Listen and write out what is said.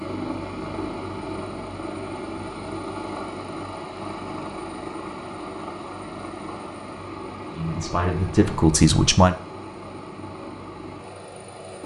In spite of the difficulties which might